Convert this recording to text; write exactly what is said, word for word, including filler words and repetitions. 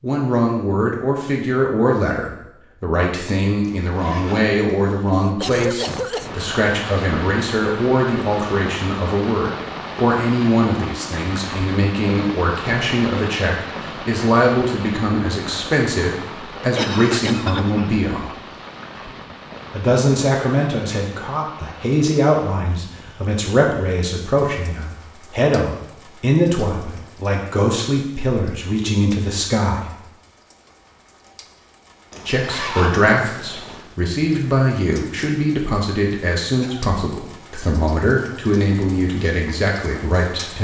One wrong word or figure or letter, the right thing in the wrong way or the wrong place, the scratch of an eraser or the alteration of a word, or any one of these things in the making or cashing of a check is liable to become as expensive as a racing automobile. A dozen Sacramentos had caught the hazy outlines of its rep rays approaching them, head on, in the twilight, like ghostly pillars reaching into the sky. Checks or drafts received by you should be deposited as soon as possible. Thermometer to enable you to get exactly the right